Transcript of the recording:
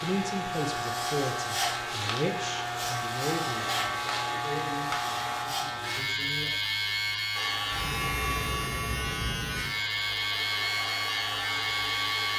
meeting place was a theatre in which the audience